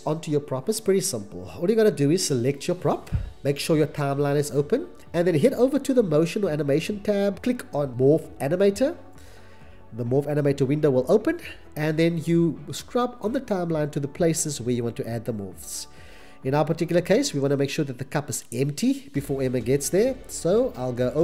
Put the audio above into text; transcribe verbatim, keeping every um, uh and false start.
onto your prop is pretty simple. All you gotta do is select your prop, make sure your timeline is open, and then head over to the motion or animation tab, click on Morph Animator. The Morph Animator window will open, and then you scrub on the timeline to the places where you want to add the morphs. In our particular case, we want to make sure that the cup is empty before Emma gets there, so I'll go over